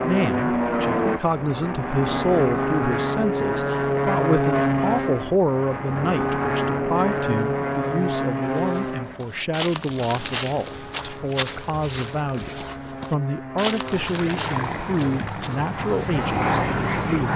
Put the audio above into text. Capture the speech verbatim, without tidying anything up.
Man, chiefly cognizant of his soul through his senses, thought with an awful horror of the night which deprived him of the use of one and foreshadowed the loss of all, or cause of value, from the artificially improved natural agents of the